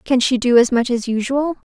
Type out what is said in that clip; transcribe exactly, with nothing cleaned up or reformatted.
Can she do as much as usual?